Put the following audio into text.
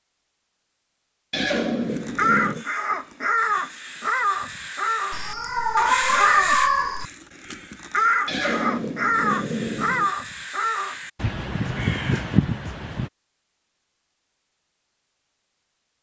(no speech)